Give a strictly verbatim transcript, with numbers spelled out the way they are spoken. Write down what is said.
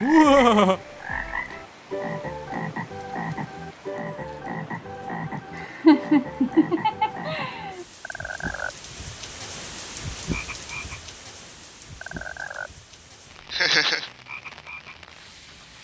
Whoa.